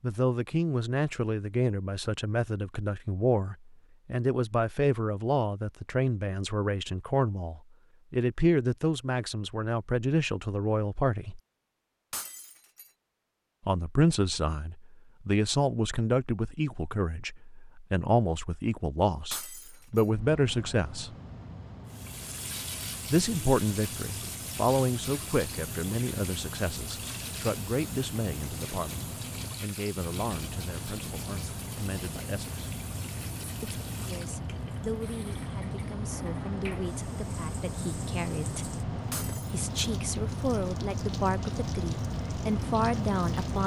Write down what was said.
But though the king was naturally the gainer by such a method of conducting war, and it was by favor of law that the train bands were raised in Cornwall, it appeared that those maxims were now prejudicial to the royal party. On the prince's side, the assault was conducted with equal courage, and almost with equal loss, but with better success. This important victory, following so quick after many other successes, struck great dismay into the Parliament, and gave an alarm to their principal army, commanded by Essex. Yes, the relief had become so from the weight of the pack that he carried. His cheeks were furrowed like the bark of a tree, and far down upon